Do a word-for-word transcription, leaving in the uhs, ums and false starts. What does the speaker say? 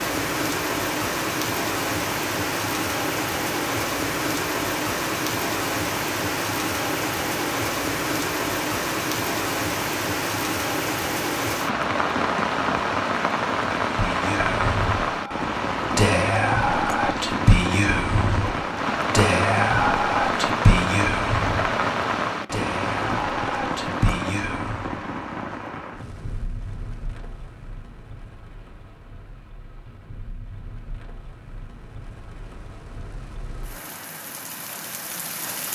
(no speech)